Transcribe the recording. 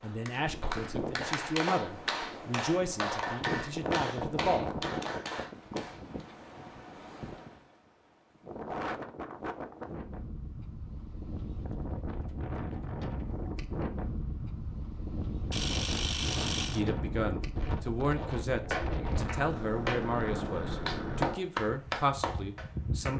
And then Ashbutler took the dishes to her mother, rejoicing to think that he should not go to the ball. He had begun to warn Cosette, to tell her where Marius was, to give her, possibly, some